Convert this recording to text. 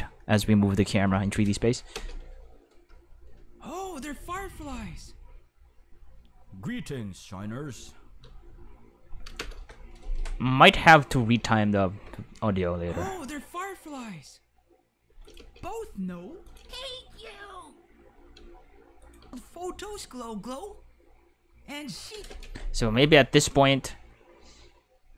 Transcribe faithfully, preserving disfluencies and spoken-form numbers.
as we move the camera in three D space. Oh, they're fireflies! Greetings, shiners. Might have to retime the audio later. Oh, they're fireflies! Both know. Thank you! Photos, Glow Glow. And she... So maybe at this point,